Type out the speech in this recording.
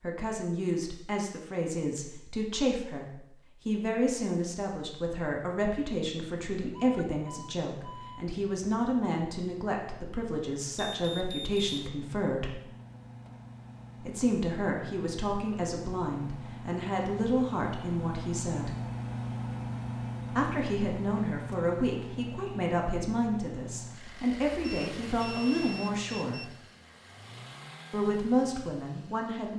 her cousin used, as the phrase is, to chaff her. He very soon established with her a reputation for treating everything as a joke, and he was not a man to neglect the privileges such a reputation conferred. It seemed to her he was talking as a blind, and had little heart in what he said. After he had known her for a week, he quite made up his mind to this, and every day he felt a little more sure. For with most women, one had